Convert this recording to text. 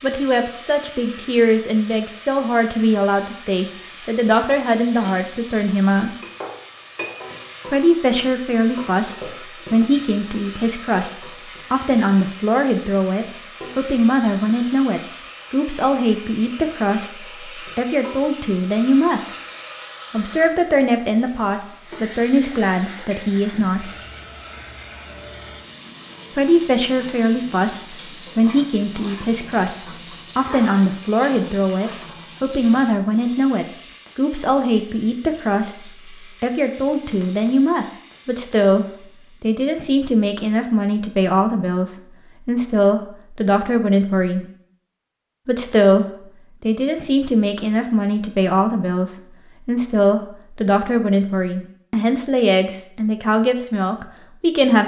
but he wept such big tears and begged so hard to be allowed to stay that the doctor hadn't the heart to turn him out. Freddy Fisher fairly fussed when he came to eat his crust. Often on the floor he'd throw it, hoping Mother wouldn't know it. Oops, I'll hate to eat the crust. If you're told to, then you must. Observe the turnip in the pot. The tern is glad that he is not. Freddy Fisher fairly fussed when he came to eat his crust. Often on the floor he'd throw it, hoping Mother wouldn't know it. Oops, I'll hate to eat the crust. If you're told to, then you must. But still, they didn't seem to make enough money to pay all the bills, and still, the doctor wouldn't worry. The hens lay eggs and the cow gives milk. We can have